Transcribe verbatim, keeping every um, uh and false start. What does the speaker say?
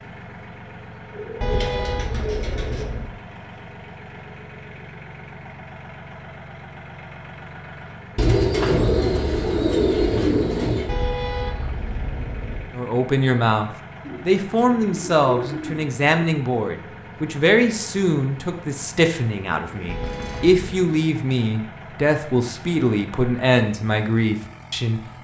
Or open your mouth. They formed themselves into an examining board, which very soon took the stiffening out of me. If you leave me, death will speedily put an end to my grief.